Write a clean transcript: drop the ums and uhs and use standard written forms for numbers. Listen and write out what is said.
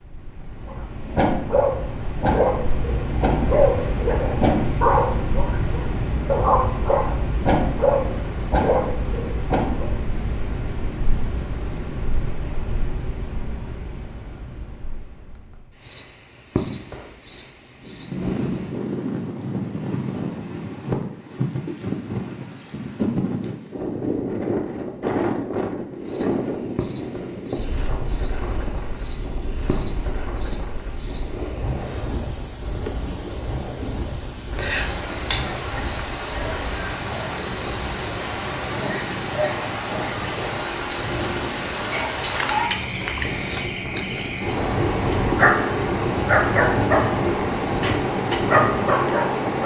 (no speech)